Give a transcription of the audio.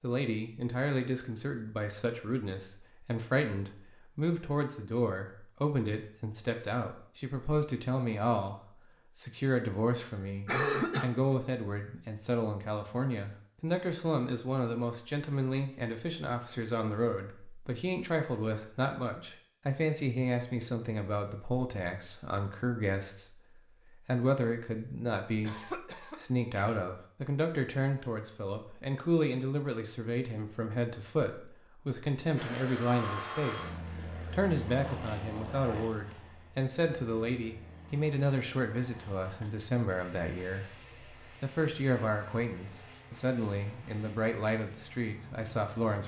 The lady, entirely disconcerted by such rudeness, and frightened, moved towards the door, opened it, and stepped out. She proposed to tell me all, secure a divorce from me, and go with Edward and settle in California. Conductor Slum is one of the most gentlemanly and efficient officers on the road, but he ain't trifled with, not much. I fancy he asked me something about the poll tax on curb guests, and whether it could not be sneaked out of. The conductor turned towards Philip, and coolly and deliberately surveyed him from head to foot, with contempt in every line of his face, turned his back upon him without a word, and said to the lady, "He made another short visit to us in December of that year, the first year of our acquaintance." Suddenly, in the bright light of the street, I saw Florence